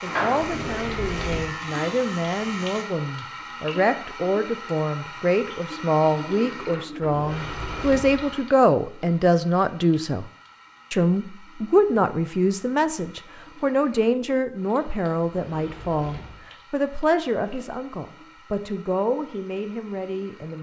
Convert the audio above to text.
In all the founding named, neither man nor woman, erect or deformed, great or small, weak or strong, who is able to go and does not do so. Bertram would not refuse the message, for no danger nor peril that might fall, for the pleasure of his uncle, but to go he made him ready in the